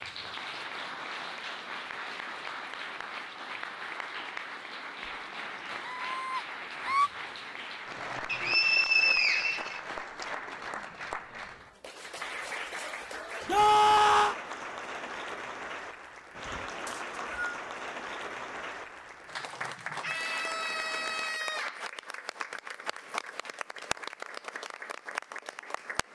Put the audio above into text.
(no speech)